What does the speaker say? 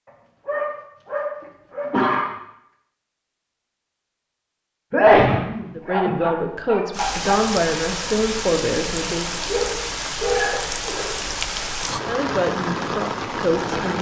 The braided velvet coats donned by our masculine forebears had been tie-button frock coats and